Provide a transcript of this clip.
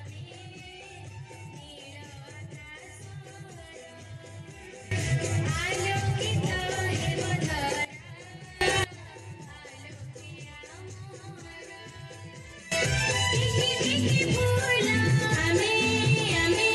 (no speech)